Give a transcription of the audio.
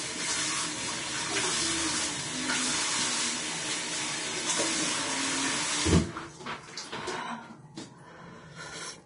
(no speech)